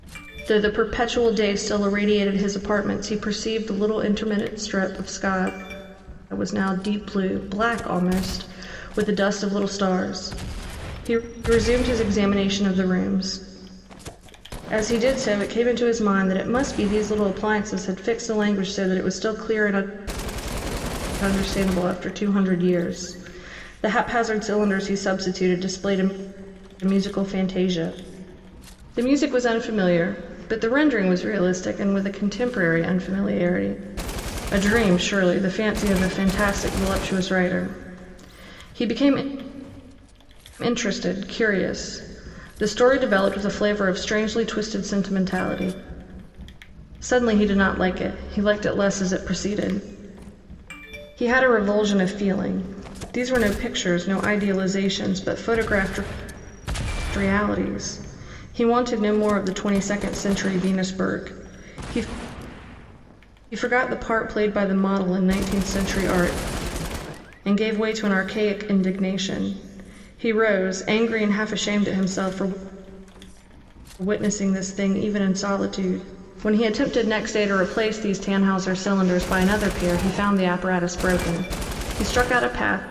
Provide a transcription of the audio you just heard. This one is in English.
Though the perpetual day still irradiated his apartments, he perceived the little intermittent strip of sky that was now deep blue, black almost, with a dust of little stars. He resumed his examination of the rooms. As he did so, it came into his mind that it must be these little appliances had fixed the language so that it was still clear and understandable after 200 years. The haphazard cylinders he substituted displayed a musical fantasia. The music was unfamiliar, but the rendering was realistic and with a contemporary unfamiliarity. A dream, surely, the fancy of a fantastic, voluptuous writer. He became interested, curious. The story developed with a flavor of strangely twisted sentimentality. Suddenly he did not like it. He liked it less as it proceeded. He had a revulsion of feeling. These were no pictures, no idealizations, but photographed realities. He wanted no more of the 22nd century Venusberg. He forgot the part played by the model in 19th century art and gave way to an archaic indignation. He rose, angry and half ashamed at himself for witnessing this thing even in solitude. When he attempted next day to replace these Tannhauser cylinders by another pair, he found the apparatus broken. He struck out a path